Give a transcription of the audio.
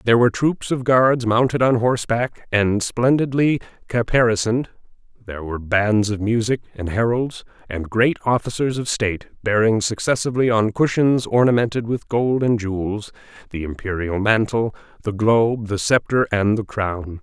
There were troops of guards mounted on horseback and splendidly caparisoned. There were bands of music and heralds, and great officers of state, bearing successively on cushions ornamented with gold and jewels, the imperial mantle, the globe, the scepter, and the crown.